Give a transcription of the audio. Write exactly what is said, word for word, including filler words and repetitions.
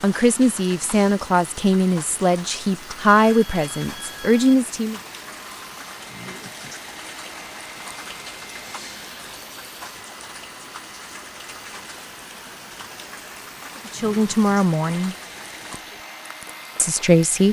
On Christmas Eve, Santa Claus came in his sledge heaped high with presents, urging his team. Children tomorrow morning. This is Tracy.